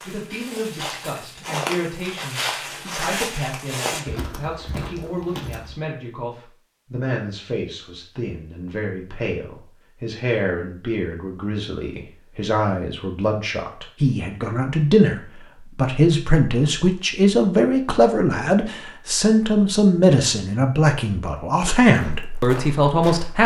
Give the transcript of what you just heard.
With a feeling of disgust and irritation, he tried to pass the unlucky gate without speaking or looking at Smerdyakov. The man's face was thin and very pale. His hair and beard were grizzly. His eyes were bloodshot. He had gone out to dinner, but his prentice, which is a very clever lad, sent him some medicine in a blacking bottle offhand. Words he felt almost